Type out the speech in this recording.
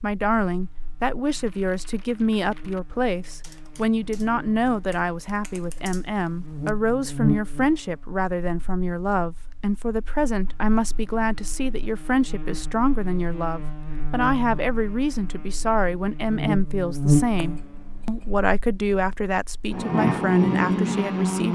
My darling, that wish of yours to give me up your place, when you did not know that I was happy with M.M., arose from your friendship rather than from your love, and for the present I must be glad to see that your friendship is stronger than your love, but I have every reason to be sorry when M.M. feels the same. What I could do after that speech of my friend and after she had received